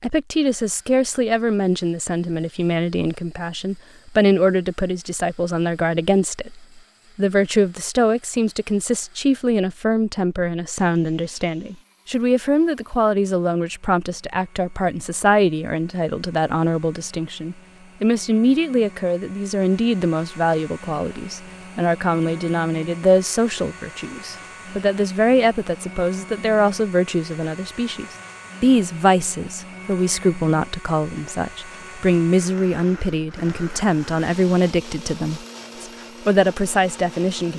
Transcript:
Epictetus has scarcely ever mentioned the sentiment of humanity and compassion, but in order to put his disciples on their guard against it. The virtue of the Stoics seems to consist chiefly in a firm temper and a sound understanding. Should we affirm that the qualities alone which prompt us to act our part in society are entitled to that honorable distinction, it must immediately occur that these are indeed the most valuable qualities, and are commonly denominated the social virtues, but that this very epithet supposes that there are also virtues of another species. These vices, for we scruple not to call them such, bring misery unpitied and contempt on everyone addicted to them, or that a precise definition